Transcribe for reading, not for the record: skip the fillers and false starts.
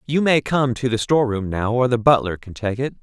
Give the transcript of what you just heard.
You may come to the storeroom now, or the butler can take it.